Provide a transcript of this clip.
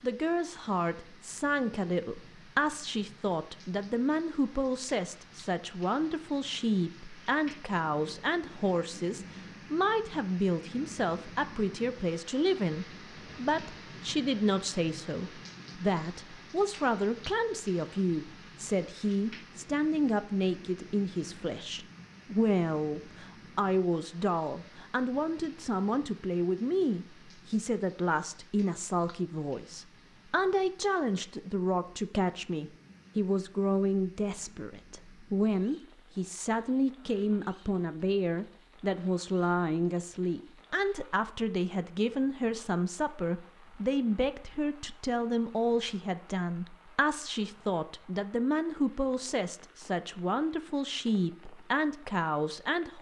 The girl's heart sank a little as she thought that the man who possessed such wonderful sheep and cows and horses might have built himself a prettier place to live in. But she did not say so. "That was rather clumsy of you," said he, standing up naked in his flesh. "Well, I was dull and wanted someone to play with me," he said at last in a sulky voice. "And I challenged the rock to catch me." He was growing desperate when he suddenly came upon a bear that was lying asleep. And after they had given her some supper, they begged her to tell them all she had done, as she thought that the man who possessed such wonderful sheep and cows and